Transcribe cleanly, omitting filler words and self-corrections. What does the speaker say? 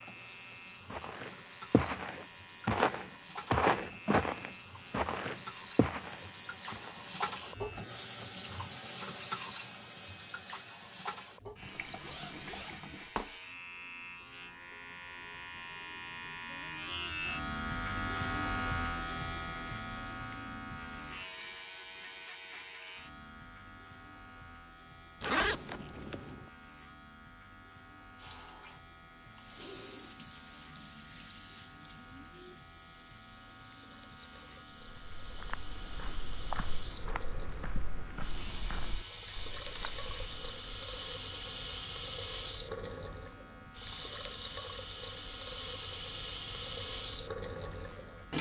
(no speech)